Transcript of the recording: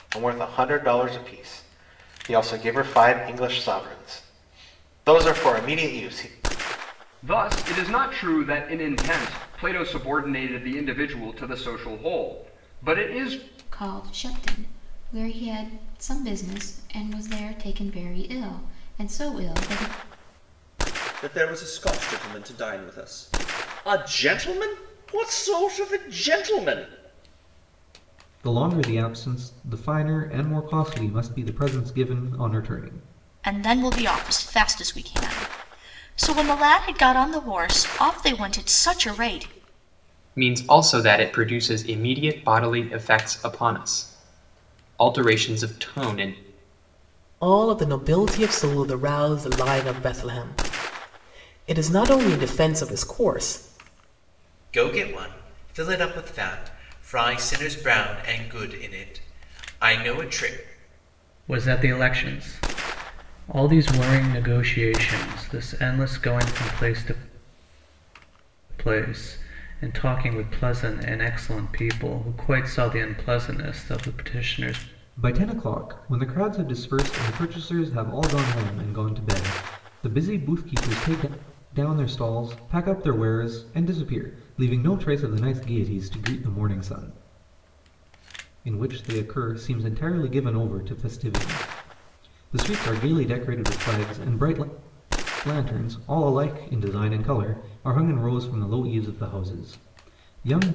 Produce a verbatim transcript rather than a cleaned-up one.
and worth one hundred dollars apiece. He also gave her five English sovereigns. Those are for immediate use. He Thus, it is not true that in intent, Plato subordinated the individual to the social whole, but it is called Shepton, where he had some business and was there taken very ill, and so ill that he... that there was a Scotch gentleman to dine with us. A gentleman? What sort of a gentleman? The longer the absence, the finer and more costly must be the presents given on returning. And then we'll be off as fast as we can. So when the lad had got on the horse, off they went at such a rate. Means also that it produces immediate bodily effects upon us. Alterations of tone and... all of the nobility of soul that roused the Lion of Bethlehem. It is not only in defense of his course. Go get one, fill it up with fat, fry sinners brown and good in it. I know a trick. Was that the elections? All these worrying negotiations, this endless going from place to place, and talking with pleasant and excellent people who quite saw the unpleasantness of the petitioners. By ten o'clock, when the crowds have dispersed and the purchasers have all gone home and gone to bed, the busy booth-keepers take down their stalls, pack up their wares, and disappear, leaving no trace of the night's gaieties to greet the morning sun, in which they occur seems entirely given over to festivity. The streets are gaily decorated with flags, and bright lanterns, all alike in design and color, are hung in rows from the low eaves of the houses. Young